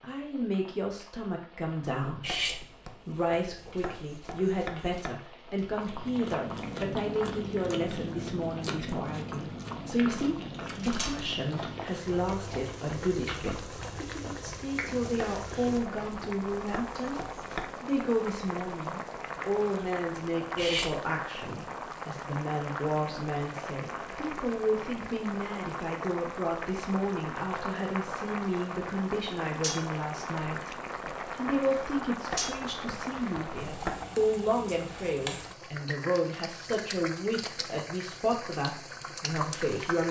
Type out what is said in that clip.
I'll make your stomach come down. Shh! Rise quickly, you had better, and come hither, that I may give you a lesson this morning before I go. So you see, the potion has lasted a goodish bit. It will not stay till they are all gone to Roehampton. They go this morning. All hands make ready for action. As the man of war's men say, people will think me mad if I go abroad this morning after having seen me in the condition I was in last night. And they will think it strange to see you here, all long and frail, and the road has such a width at this spot that, well, faith, you are